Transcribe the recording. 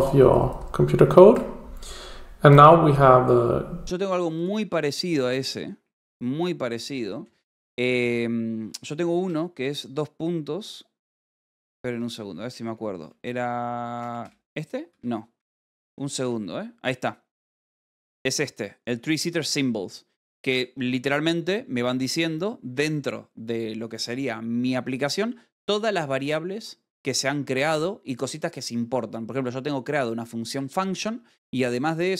your computer code. And now we have Yo tengo algo muy parecido a ese, muy parecido. Yo tengo uno que es 2 puntos. Esperen un segundo, a ver si me acuerdo. ¿Era este? No. Un segundo, Ahí está. Es este, el 3-seater symbols. Que literalmente me van diciendo dentro de lo que sería mi aplicación todas las variables que se han creado y cositas que se importan. Por ejemplo, yo tengo creado una función function y además de eso